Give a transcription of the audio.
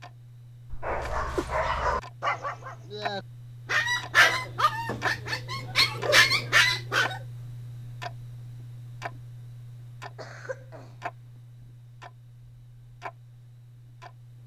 (no speech)